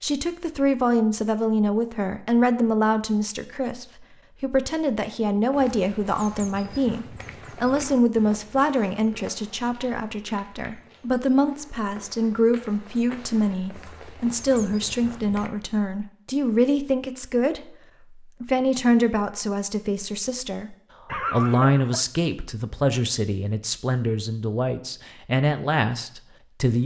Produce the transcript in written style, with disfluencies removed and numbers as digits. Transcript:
She took the 3 volumes of Evelina with her and read them aloud to Mr. Crisp, who pretended that he had no idea who the author might be, and listened with the most flattering interest to chapter after chapter. But the months passed and grew from few to many, and still her strength did not return. "Do you really think it's good?" Fanny turned about so as to face her sister. "A line of escape to the pleasure city and its splendors and delights, and at last to the